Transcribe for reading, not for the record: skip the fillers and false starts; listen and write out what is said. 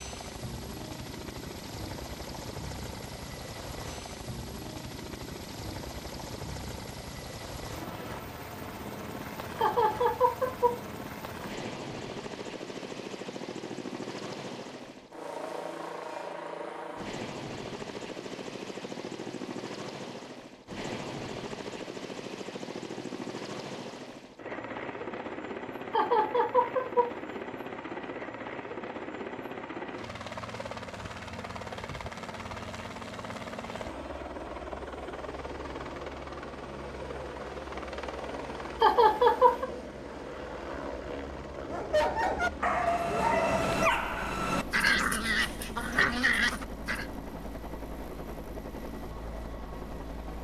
(no speech)